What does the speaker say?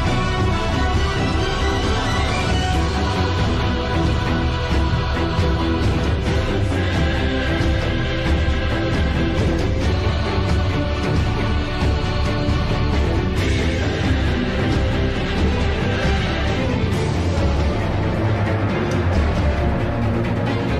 (no speech)